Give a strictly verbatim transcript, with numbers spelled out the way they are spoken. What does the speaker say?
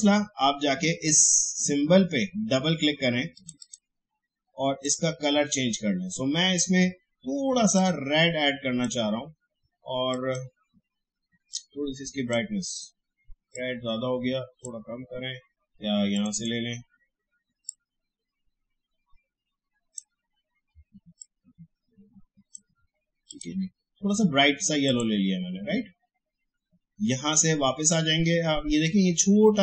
दूसरा, आप जाके इस सिंबल पे डबल क्लिक करें और इसका कलर चेंज कर लें। सो मैं इसमें थोड़ा सा रेड ऐड करना चाह रहा हूं और थोड़ी सी इसकी ब्राइटनेस, रेड ज्यादा हो गया, थोड़ा कम करें या यहां से ले लें। ठीक है, थोड़ा सा ब्राइट सा येलो ले लिया मैंने, राइट। यहां से वापस आ जाएंगे आप, ये देखें ये छोटा